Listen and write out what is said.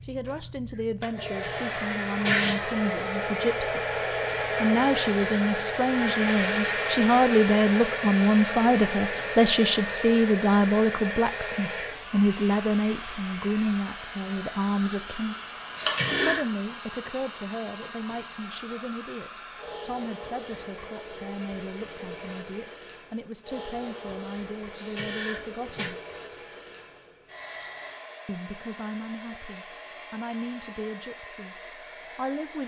She had rushed into the adventure of seeking her unknown kingdom of the gipsies, and now she was in this strange lane she hardly dared look on one side of her, lest she should see the diabolical blacksmith in his leathern apron grinning at her with arms akimbo. Suddenly it occurred to her that they might think she was an idiot. Tom had said that her cropped hair made her look like an idiot, and it was too painful an idea to be readily forgotten. "Because I'm unhappy, and I mean to be a gypsy. I live with